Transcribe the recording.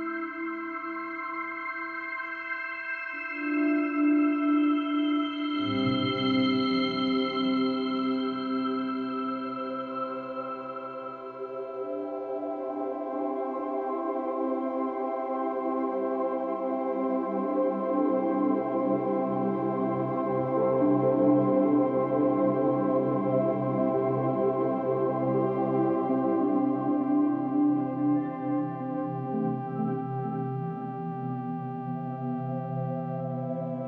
(no speech)